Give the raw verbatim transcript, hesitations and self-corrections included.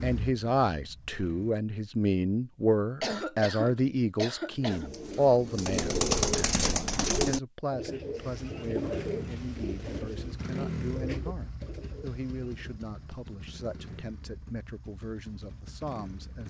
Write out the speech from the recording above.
And his eyes, too, and his mien Were, as are the eagle's, keen. All the man is a pleasant, pleasant way of living, and indeed the verses cannot do any harm, though he really should not publish such attempts at metrical versions of the Psalms as